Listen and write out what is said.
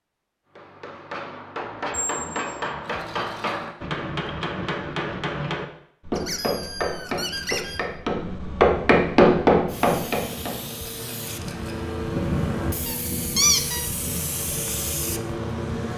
(no speech)